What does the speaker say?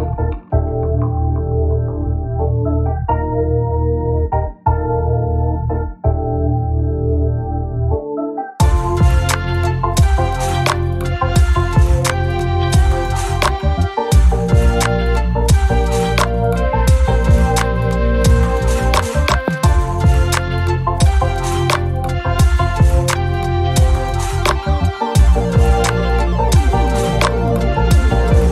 (no speech)